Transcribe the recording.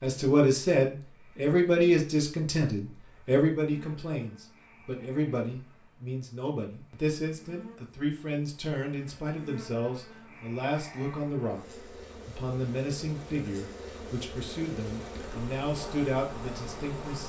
As to what is said, everybody is discontented, everybody complains, but everybody means nobody. At this instant the three friends turned, in spite of themselves, a last look on the rock, upon the menacing figure which pursued them, and now stood out with a distinctness